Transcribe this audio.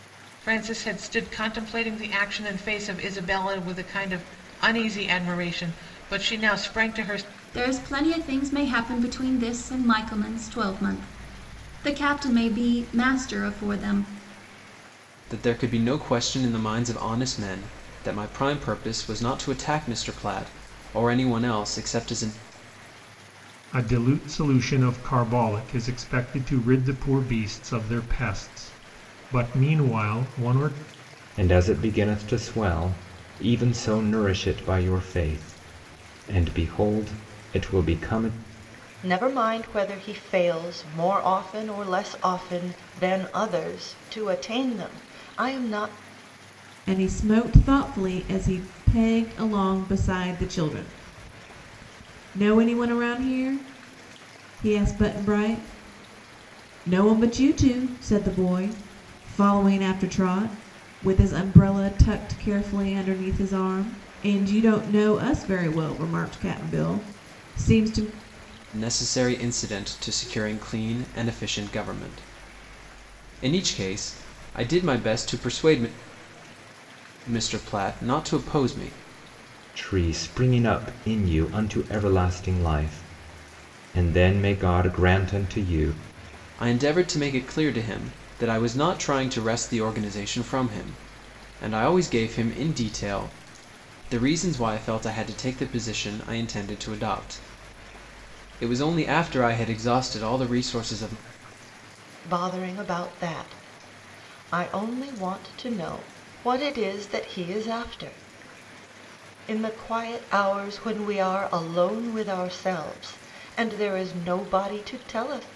Francis had stood contemplating the action and face of Isabella with a kind of uneasy admiration, but she now sprang to her. There's plenty of things may happen between this and Michaelman's 12-month. The captain may be master afore them. That there could be no question in the minds of honest men that my prime purpose was not to attack Mr. Platt or anyone else except as a dilute solution of carbolic is expected to rid the poor beasts of their pests. But meanwhile and as it beginneth to swell, even so nourish it by your faith, and behold, it will become. Never mind whether he fails more often or less often than others to attain them. I am not. And he smoked thoughtfully as he pegged along beside the children. Know anyone around here? He asked Button-Bright. No one but you two, said the boy, following after Trot, with his umbrella tucked carefully underneath his arm. And you don't know us very well, remarked Cap'n Bill. Seems to necessary incident to securing clean and efficient government. In each case, I did my best to persuade Mr. Platt not to oppose me. Tree springing up in you unto everlasting life, and then may God grant unto you. I endeavored to make it clear to him that I was not trying to wrest the organization from him, and I always gave him in detail the reasons why I felt I had to take the position I intended to adopt. It was only after I had exhausted all the resources of bothering about that. I only want to know what it is that he is after. In the quiet hours when we are alone with ourselves, and there is nobody to tell us